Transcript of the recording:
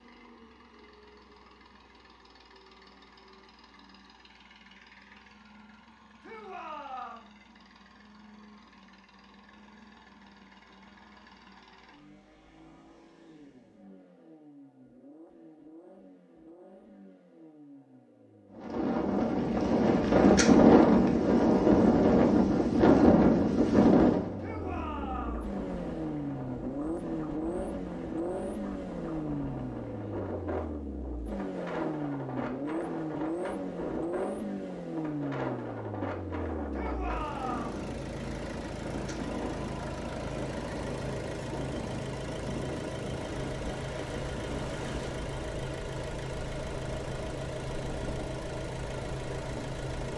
(no speech)